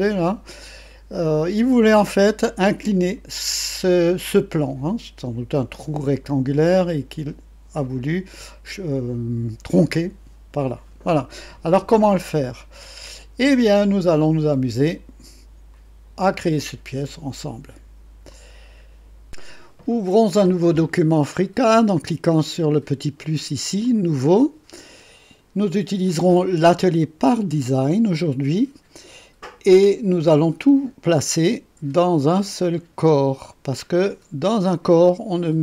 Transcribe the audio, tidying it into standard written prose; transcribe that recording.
Il voulait en fait incliner ce plan, c'est sans doute un trou rectangulaire et qu'il a voulu tronquer par là. Voilà. Alors comment le faire? Eh bien, nous allons nous amuser à créer cette pièce ensemble. Ouvrons un nouveau document FreeCAD en cliquant sur le petit plus ici, nouveau. Nous utiliserons l'atelier par design aujourd'hui et nous allons tout placer dans un seul corps parce que dans un corps on ne